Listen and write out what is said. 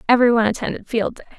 Everyone attended field day.